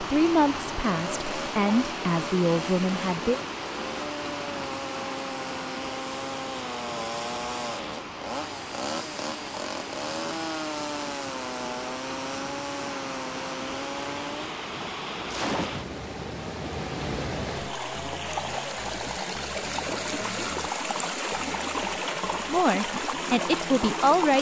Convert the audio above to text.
3 months passed, and as the old woman had been more, and it will be all right